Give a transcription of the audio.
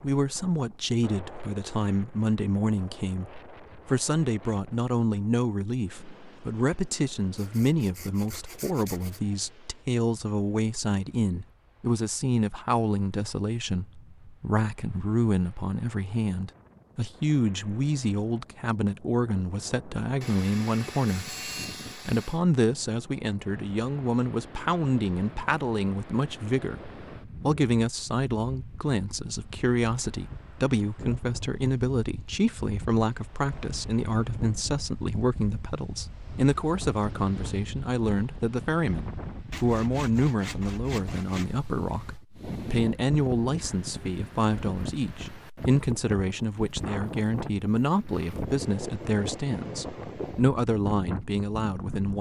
We were somewhat jaded by the time Monday morning came, for Sunday brought not only no relief, but repetitions of many of the most horrible of these tales of a wayside inn. It was a scene of howling desolation, wrack and ruin upon every hand. A huge, wheezy old cabinet organ was set diagonally in one corner, and upon this, as we entered, a young woman was pounding and paddling with much vigor, while giving us sidelong glances of curiosity. W confessed her inability, chiefly from lack of practice in the art of incessantly working the pedals. In the course of our conversation, I learned that the ferrymen, who are more numerous on the lower than on the upper rock, pay an annual license fee of $5 each, in consideration of which they are guaranteed a monopoly of the business at their stands, no other line being allowed within